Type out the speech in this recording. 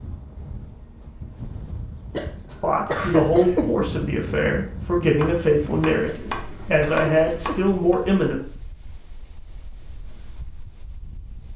plot and the whole course of the affair, forgetting a faithful narrative, as I had still more imminent